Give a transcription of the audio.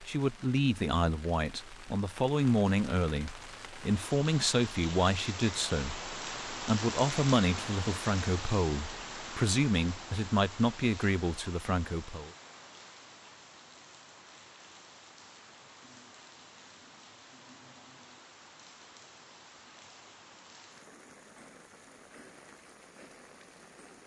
She would leave the Isle of Wight on the following morning early, informing Sophie why she did so, and would offer money to the little Franco-Pole, presuming that it might not be agreeable to the Franco-Pole.